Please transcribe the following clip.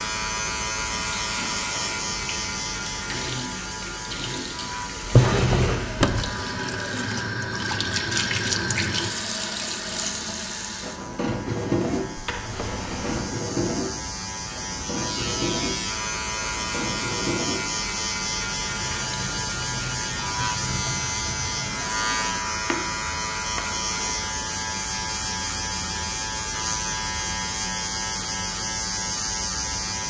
(no speech)